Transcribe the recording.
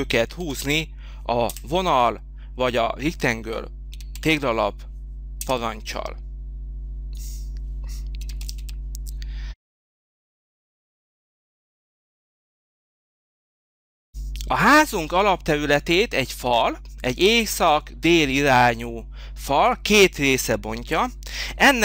őket húzni a vonal vagy a rectangle téglalap parancsal. A házunk alapterületét egy fal, egy észak-dél irányú fal 2 része bontja. Ennek